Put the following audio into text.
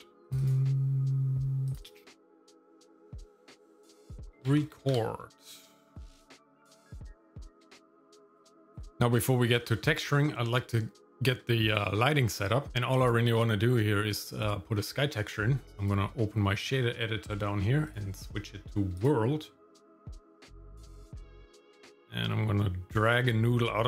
Record. Now, before we get to texturing, I'd like to get the lighting set up. And all I really want to do here is put a sky texture in. I'm going to open my shader editor down here and switch it to world. And I'm going to drag a noodle out